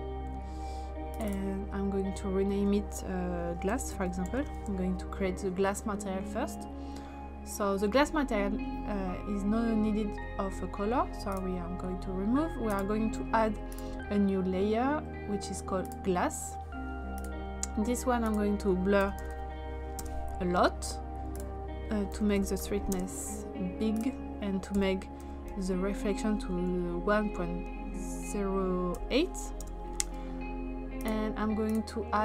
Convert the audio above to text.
And I'm going to rename it glass, for example. I'm going to create the glass material first. So the glass material is not needed of a color, so we are going to remove. We are going to add a new layer which is called glass. This one I'm going to blur a lot to make the straightness big and to make the reflection to 1.08. And I'm going to add